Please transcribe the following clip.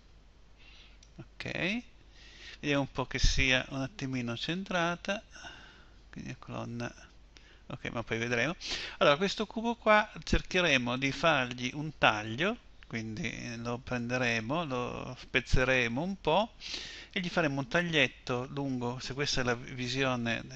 Ok, vediamo un po' che sia un attimino centrata, quindi la colonna, ok, ma poi vedremo. Allora, questo cubo qua cercheremo di fargli un taglio, quindi lo prenderemo, lo spezzeremo un po' e gli faremo un taglietto lungo, se questa è la visione